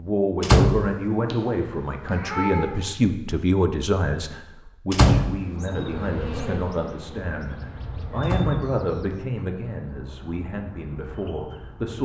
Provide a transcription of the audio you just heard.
War was over, and you went away from my country in the pursuit of your desires, which we men of the islands cannot understand. I and my brother became again as we had been before, the